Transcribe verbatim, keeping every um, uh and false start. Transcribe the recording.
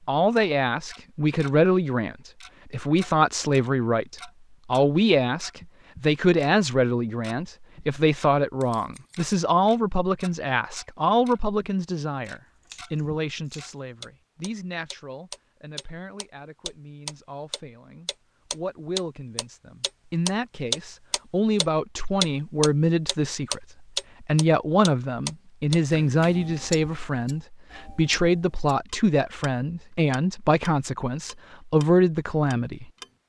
All they ask, we could readily grant, if we thought slavery right. All we ask, they could as readily grant, if they thought it wrong. This is all Republicans ask, all Republicans desire, in relation to slavery. These natural and apparently adequate means all failing, what will convince them? In that case, only about twenty were admitted to the secret, and yet one of them, in his anxiety to save a friend, betrayed the plot to that friend, and, by consequence, averted the calamity.